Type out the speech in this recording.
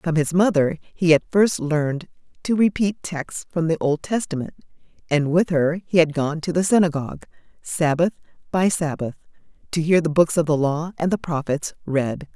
From his mother, he had first learned to repeat texts from the Old Testament, and with her he had gone to the synagogue, Sabbath by Sabbath, to hear the books of the law and the prophets read.